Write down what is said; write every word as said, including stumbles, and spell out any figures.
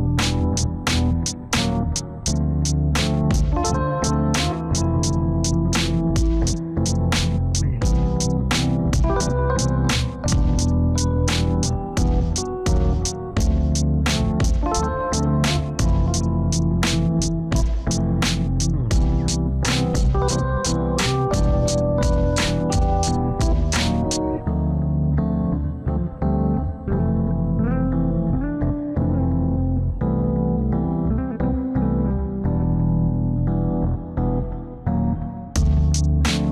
(no speech)